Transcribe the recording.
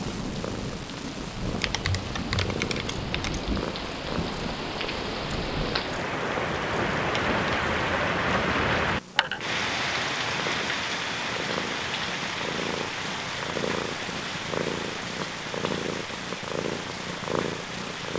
(no speech)